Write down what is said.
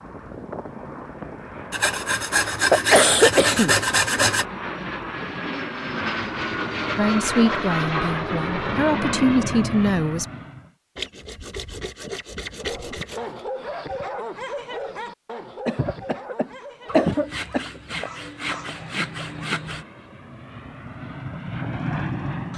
Very sweet way in being one. Her opportunity to know was